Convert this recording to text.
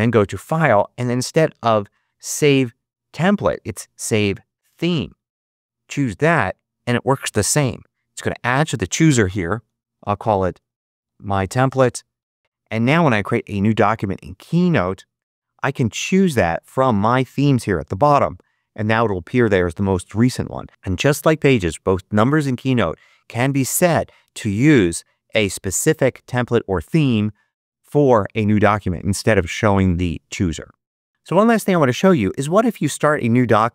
and go to File, and instead of Save Template, it's Save Theme. Choose that, and it works the same. It's going to add to the chooser here. I'll call it My Template. And now when I create a new document in Keynote, I can choose that from my themes here at the bottom. And now it will appear there as the most recent one. And just like Pages, both Numbers and Keynote can be set to use a specific template or theme for a new document instead of showing the chooser. So one last thing I want to show you is what if you start a new doc